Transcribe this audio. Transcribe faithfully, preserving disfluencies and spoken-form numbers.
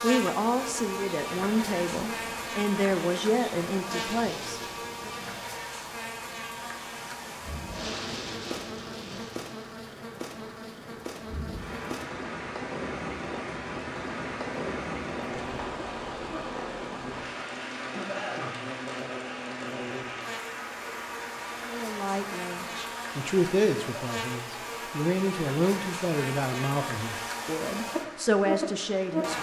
We were all seated at one table, and there was yet an empty place. The truth is, replied he, we ran into a room too cluttered about a mile from here, so as to shade his